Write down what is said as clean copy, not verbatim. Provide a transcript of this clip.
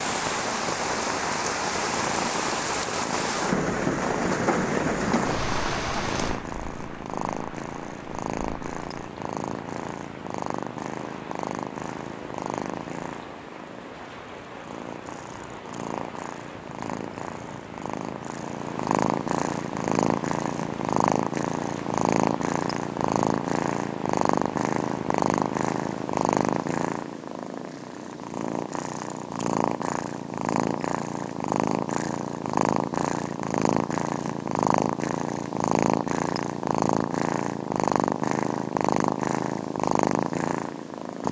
(no speech)